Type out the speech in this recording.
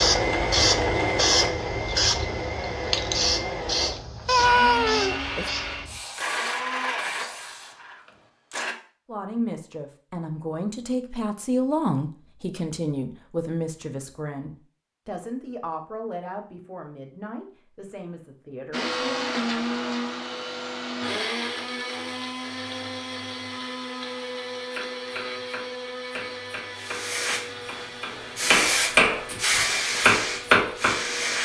Plotting mischief, and I'm going to take Patsy along, he continued with a mischievous grin. Doesn't the opera let out before midnight, the same as the theater?